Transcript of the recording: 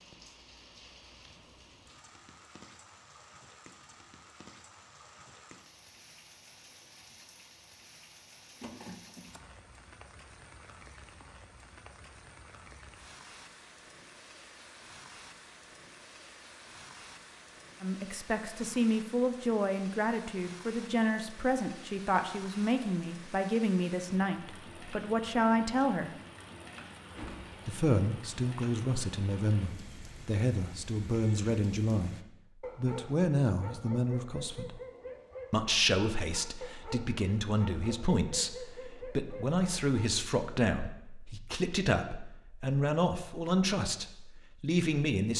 Expects to see me full of joy and gratitude for the generous present she thought she was making me by giving me this night. But what shall I tell her? The fern still grows russet in November. The heather still burns red in July. But where now is the manor of Cosford? Much show of haste did begin to undo his points. But when I threw his frock down, he clipped it up and ran off all untrussed, leaving me in this